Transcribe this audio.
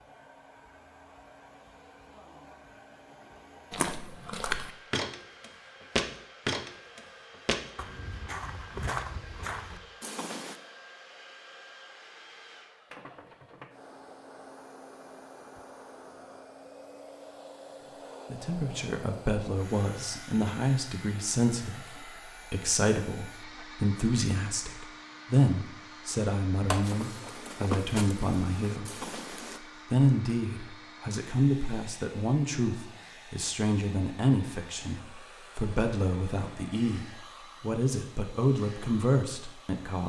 The temperature of Bedloe was, in the highest degree, sensitive, excitable, enthusiastic. "Then," said I mutteringly, as I turned upon my heel, "then indeed has it come to pass that one truth is stranger than any fiction, for Bedloe without the E, what is it but Oldlip conversed?" It caused